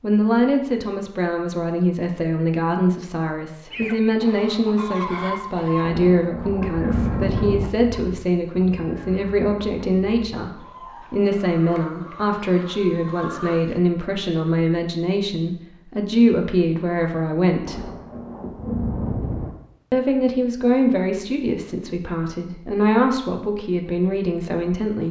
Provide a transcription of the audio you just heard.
When the learned Sir Thomas Browne was writing his essay on the Gardens of Cyrus, his imagination was so possessed by the idea of a quincunx that he is said to have seen a quincunx in every object in nature. In the same manner, after a Jew had once made an impression on my imagination, a Jew appeared wherever I went. Observing that he was growing very studious since we parted, and I asked what book he had been reading so intently.